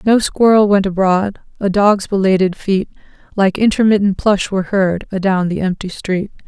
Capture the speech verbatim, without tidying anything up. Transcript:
No squirrel went abroad. A dog's belated feet, like intermittent plush, were heard adown the empty street.